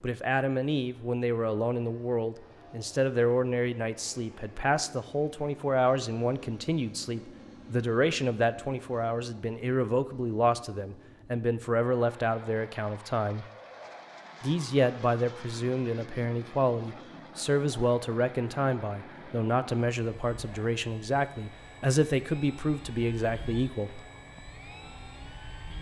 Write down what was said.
But if Adam and Eve, when they were alone in the world, instead of their ordinary night's sleep, had passed the whole 24 hours in one continued sleep, the duration of that 24 hours had been irrevocably lost to them and been forever left out of their account of time. These yet, by their presumed and apparent equality, serve as well to reckon time by, though not to measure the parts of duration exactly, as if they could be proved to be exactly equal.